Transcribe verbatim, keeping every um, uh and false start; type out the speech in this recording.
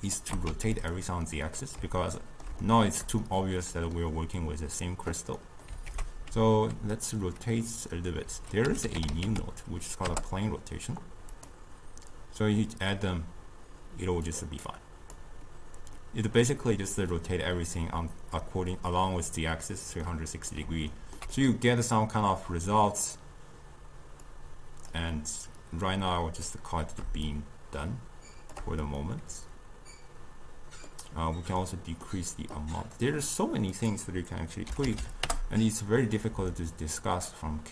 is to rotate everything on the axis, because now it's too obvious that we are working with the same crystal. So let's rotate a little bit. There is a new node which is called a plane rotation. So you add them, it will just be fine. It basically just uh, rotate everything on according along with the axis three hundred sixty degree. So you get some kind of results. And right now I will just call it being done for the moment. Uh, we can also decrease the amount. There are so many things that you can actually tweak, and it's very difficult to discuss from